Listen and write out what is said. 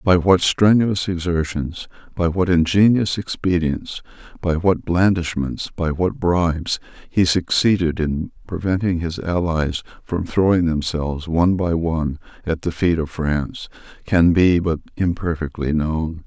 By what strenuous exertions, by what ingenious expedients, by what blandishments, by what bribes, he succeeded in preventing his allies from throwing themselves one by one at the feet of France, can be but imperfectly known.